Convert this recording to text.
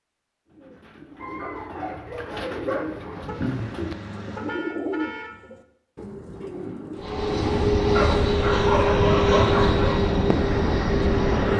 (no speech)